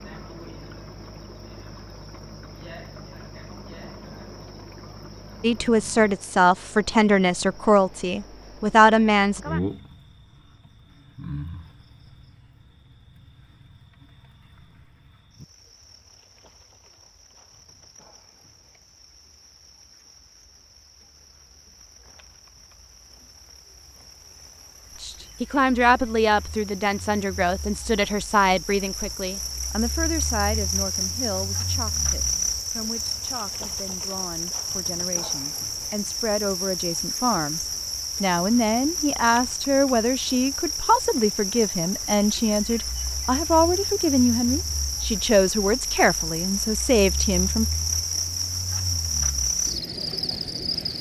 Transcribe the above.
To assert itself for tenderness or cruelty, without a man's He climbed rapidly up through the dense undergrowth and stood at her side, breathing quickly. On the further side of Norcombe Hill was a chalk pit, from which chalk had been drawn for generations and spread over adjacent farms. Now and then he asked her whether she could possibly forgive him, and she answered, "I have already forgiven you, Henry." She chose her words carefully and so saved him from